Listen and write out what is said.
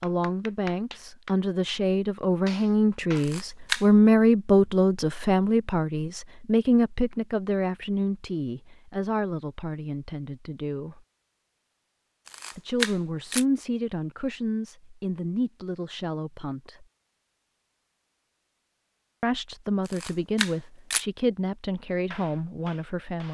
Along the banks, under the shade of overhanging trees, were merry boatloads of family parties making a picnic of their afternoon tea, as our little party intended to do. The children were soon seated on cushions in the neat little shallow punt. Crashed the mother to begin with, she kidnapped and carried home one of her family.